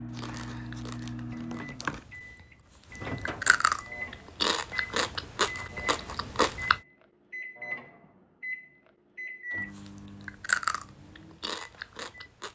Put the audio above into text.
(no speech)